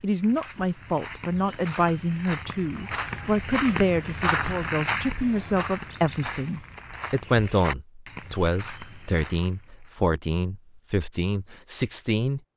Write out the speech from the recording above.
It is not my fault for not advising her too, for I couldn't bear to see the poor girl stripping herself of everything." It went on. 12, 13, 14, 15, 16.